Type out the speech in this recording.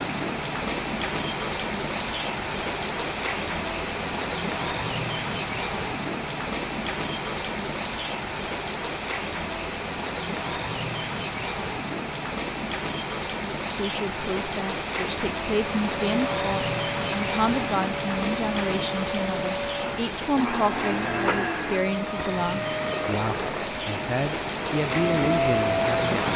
social protest which takes place in the same spot and is handed down from one generation to another, each one talking about the experience of the last. Yeah, he said he had been in India and had heard